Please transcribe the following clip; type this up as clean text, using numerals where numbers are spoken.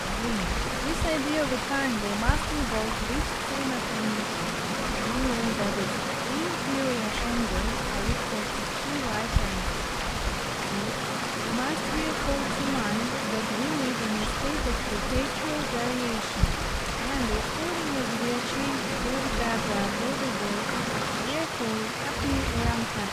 This idea of a triangle must involve these three mechanisms, meaning that its interior angles are equal to 2 right angles. We must recall to mind that we live in a state of perpetual variation, and according as we are changed good, bad, or other way, we are called happy or unhappy.